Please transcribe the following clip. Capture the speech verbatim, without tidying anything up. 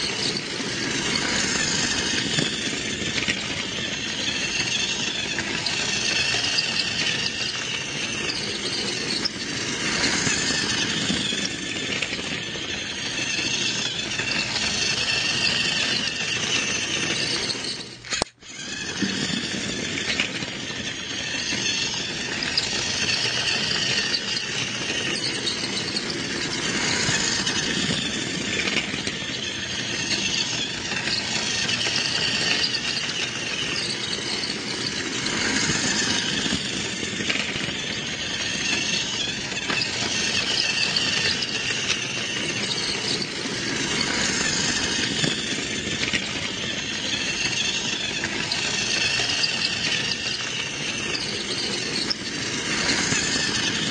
(no speech)